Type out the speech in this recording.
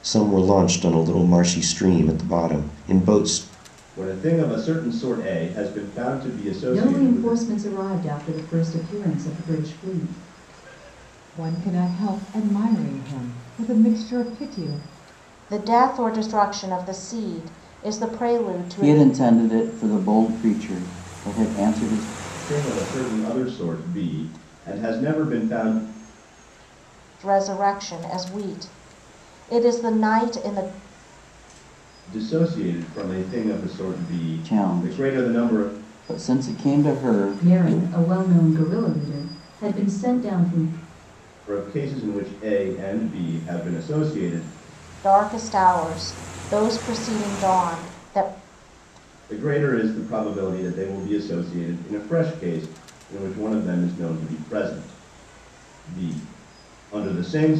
Some were launched on a little marshy stream at the bottom, in boats. When a thing of a certain sort A has been found to be associated with... No reinforcements arrived after the first appearance of the British fleet. One cannot help admiring him with a mixture of pity. The death or destruction of the seed is the prelude to... He had intended it for the bold creature that had answered his... ...thing of a certain other sort B, and has never been found... ...resurrection as wheat. It is the night in the... ...dissociated from a thing of the sort B, challenge. The greater the number of... But since it came to her... Marin, a well-known guerrilla leader, had been sent down from... ...for cases in which A and B have been associated... ...darkest hours, those preceding dawn, that... The greater is the probability that they will be associated in a fresh case in which one of them is known to be present. B. Under the same